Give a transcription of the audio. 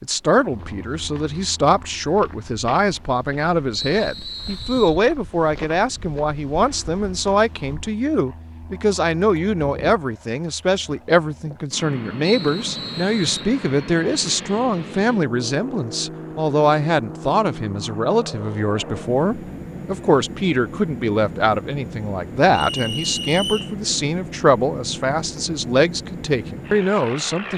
It startled Peter so that he stopped short with his eyes popping out of his head. He flew away before I could ask him why he wants them, and so I came to you, because I know you know everything, especially everything concerning your neighbors. Now you speak of it, there is a strong family resemblance, although I hadn't thought of him as a relative of yours before. Of course, Peter couldn't be left out of anything like that, and he scampered for the scene of trouble as fast as his legs could take him. He knows something